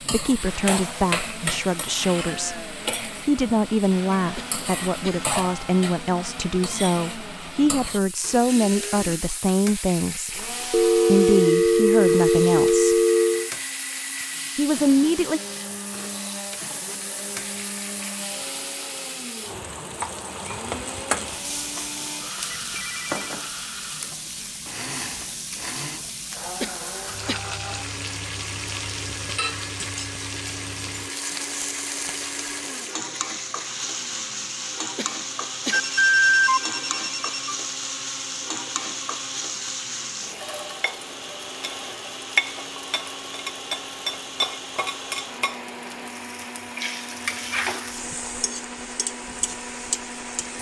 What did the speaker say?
The keeper turned his back and shrugged his shoulders. He did not even laugh at what would have caused anyone else to do so. He had heard so many utter the same things. Indeed, he heard nothing else. He was immediately